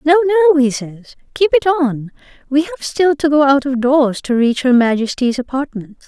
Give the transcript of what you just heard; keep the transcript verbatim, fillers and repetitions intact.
"No, no," he says. "Keep it on. We have still to go out of doors to reach Her Majesty's apartments."